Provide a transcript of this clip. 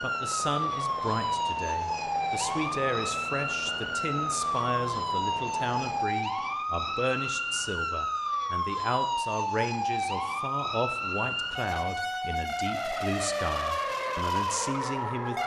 But the sun is bright today, the sweet air is fresh, the tin spires of the little town of Bree are burnished silver, and the Alps are ranges of far-off white cloud in a deep blue sky. And seizing him with